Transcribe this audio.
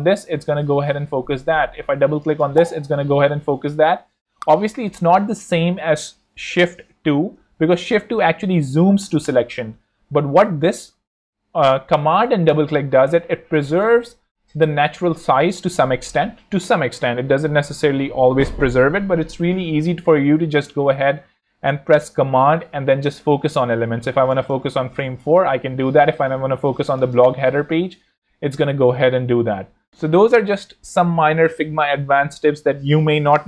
this, it's going to go ahead and focus that. If I double click on this, it's going to go ahead and focus that. Obviously, it's not the same as Shift 2 because Shift 2 actually zooms to selection. But what this command and double click does, it preserves the natural size to some extent. It doesn't necessarily always preserve it, but it's really easy for you to just go ahead and press command and then just focus on elements. If I want to focus on frame 4, I can do that. If I want to focus on the blog header page, it's going to go ahead and do that. So those are just some minor Figma advanced tips that you may not